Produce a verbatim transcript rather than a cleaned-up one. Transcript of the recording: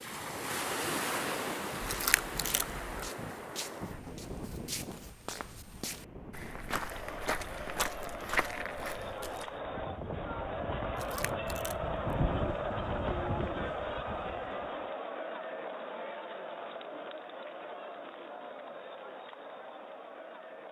(no speech)